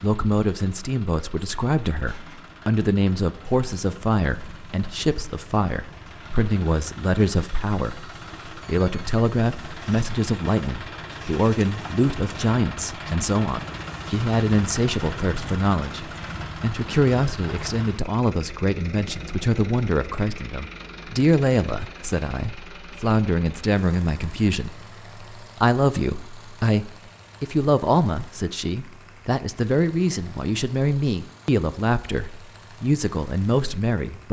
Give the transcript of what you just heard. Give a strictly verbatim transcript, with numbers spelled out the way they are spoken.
Locomotives and steamboats were described to her under the names of horses of fire and ships of fire. Printing was letters of power. The electric telegraph, messages of lightning. The organ, lute of giants, and so on. She had an insatiable thirst for knowledge, and her curiosity extended to all of those great inventions which are the wonder of Christendom. "Dear Layelah," said I, floundering and stammering in my confusion, "I love you. I—" "If you love Alma," said she, "that is the very reason why you should marry me." Peal of laughter, musical and most merry,